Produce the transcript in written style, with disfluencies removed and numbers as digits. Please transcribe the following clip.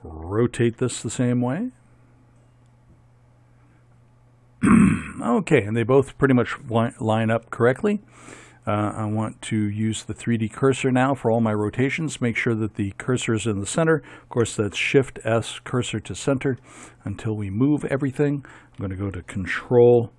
rotate this the same way. Okay, and they both pretty much line up correctly. I want to use the 3D cursor now for all my rotations. Make sure that the cursor is in the center. Of course, that's Shift-S, cursor to center, until we move everything. I'm going to go to Control